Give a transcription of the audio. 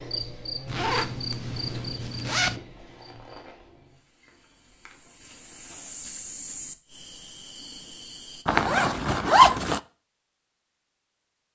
(no speech)